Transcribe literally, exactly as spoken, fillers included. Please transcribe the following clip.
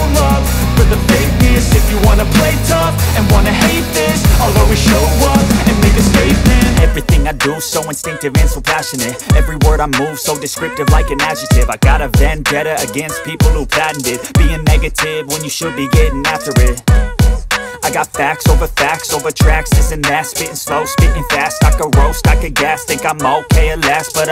love for the fakeness. If you wanna play tough and wanna hate this, I'll always show up and make a statement. Everything I do so instinctive and so passionate. Every word I move so descriptive like an adjective. I got a vendetta against people who patented being negative when you should be getting after it. I got facts over facts over tracks, this and that. Spitting slow, spitting fast, I could roast, I could gas. Think I'm okay at last, but